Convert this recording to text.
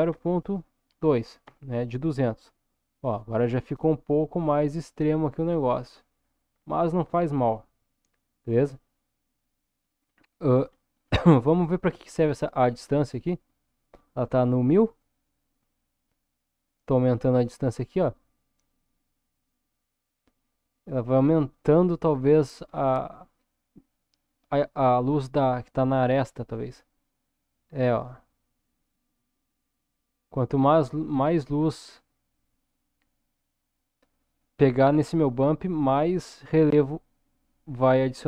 0,2, né, de 200. Ó, agora já ficou um pouco mais extremo aqui o negócio, mas não faz mal, beleza? Vamos ver para que serve a distância aqui. Ela está no 1000. Estou aumentando a distância aqui, ó. Ela vai aumentando talvez a luz que está na aresta, talvez. Ó. Quanto mais luz pegar nesse meu bump, mais relevo vai adicionar.